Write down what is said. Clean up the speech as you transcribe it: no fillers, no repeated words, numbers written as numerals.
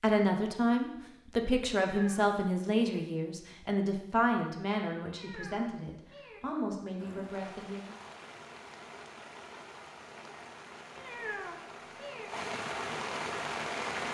At another time, the picture of himself in his later years and the defiant manner in which he presented it almost made me regret that he had...